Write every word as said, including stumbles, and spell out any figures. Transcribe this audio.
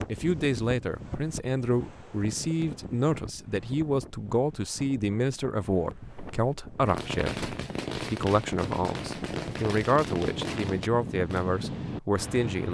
A few days later, Prince Andrew received notice that he was to go to see the Minister of War, Count Arakchev, the collection of alms, in regard to which the majority of members were stingy